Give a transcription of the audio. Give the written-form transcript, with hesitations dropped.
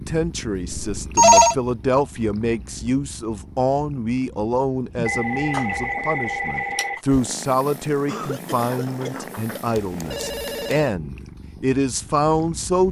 penitentiary system of Philadelphia makes use of ennui alone as a means of punishment through solitary confinement and idleness, and it is found so